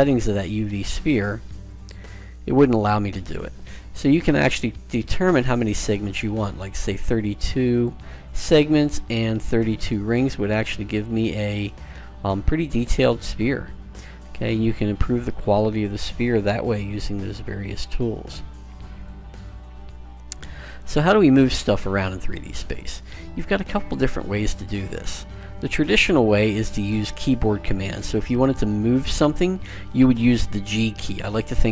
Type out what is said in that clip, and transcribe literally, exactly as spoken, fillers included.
settings of that U V sphere, it wouldn't allow me to do it. So you can actually determine how many segments you want, like say thirty-two segments and thirty-two rings would actually give me a um, pretty detailed sphere. Okay, you can improve the quality of the sphere that way using those various tools. So how do we move stuff around in three D space? You've got a couple different ways to do this. The traditional way is to use keyboard commands. So if you wanted to move something, you would use the G key. I like to think